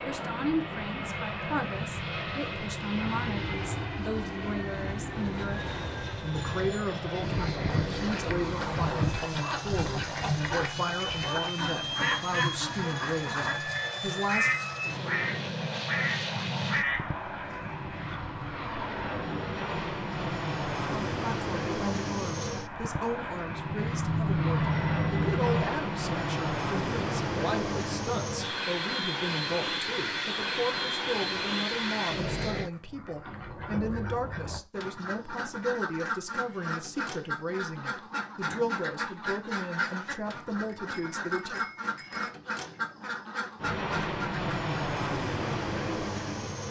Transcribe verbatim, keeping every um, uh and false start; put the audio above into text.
pushed on in France by progress it pushed on the monarchies, those loiterers in Europe. In the crater of the volcano a huge wave of fire falling forward, where fire and water met a cloud of steam rose up. His last on the platform he held arms, his own arms raised heavenward. The good old Atom Smasher could hear his lively stunts, or we'd have been engulfed too, but the court was filled with another mob of struggling people, and in the darkness there was no possibility of discovering the secret of raising it. The Drilgoes had broken in and trapped the multitudes that had taken